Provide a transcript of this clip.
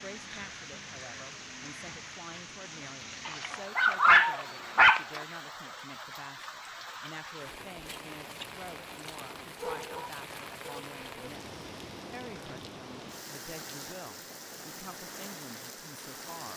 Grace captured it, however, and sent it flying toward Miriam, who was so carefully guarded she dared not attempt to make the basket. And after her fang began to throw at Nora, who tried for the basket at long range and missed. Harry pressed on, but as you will. The compass England has come so far.